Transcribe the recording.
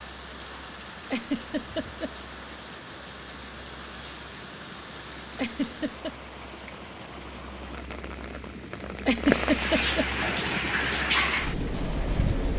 (no speech)